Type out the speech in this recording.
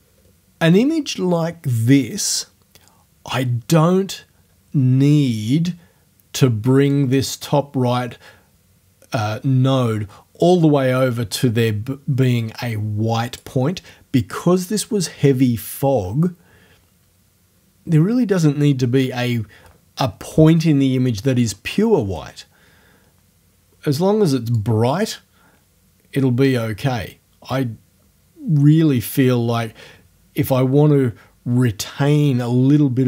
An image like this, I don't need to bring this top right node all the way over to there being a white point. Because this was heavy fog, there really doesn't need to be a point in the image that is pure white. As long as it's bright, it'll be okay. I really feel like if I want to retain a little bit